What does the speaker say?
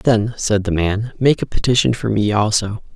"Then," said the man, "make a petition for me also."